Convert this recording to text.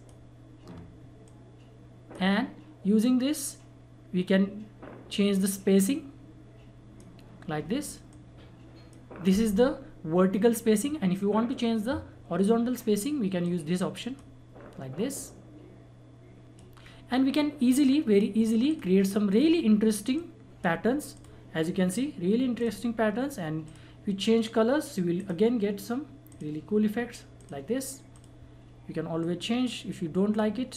and using this we can change the spacing like this. This is the vertical spacing, and if you want to change the horizontal spacing we can use this option like this, and we can very easily create some really interesting patterns. As you can see, really interesting patterns, and if you change colors you will again get some really cool effects like this. You can always change if you don't like it.